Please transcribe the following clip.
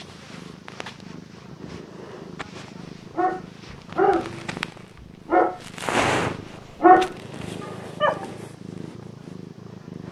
(no speech)